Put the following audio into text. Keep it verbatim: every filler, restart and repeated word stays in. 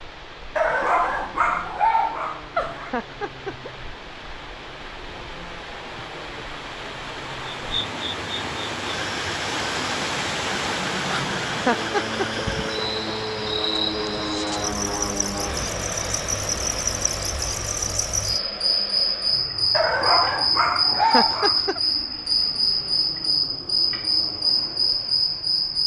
(no speech)